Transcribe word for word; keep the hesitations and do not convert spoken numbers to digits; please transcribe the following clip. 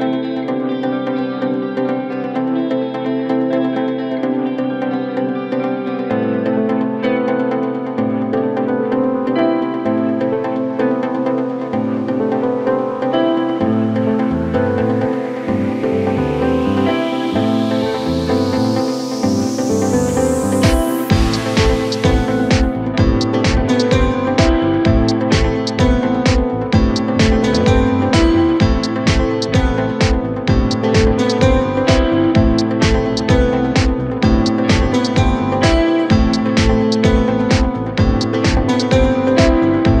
(no speech)